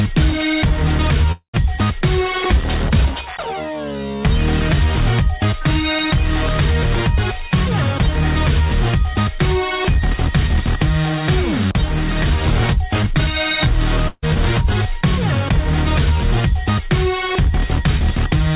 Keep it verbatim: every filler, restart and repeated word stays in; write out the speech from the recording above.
(no speech)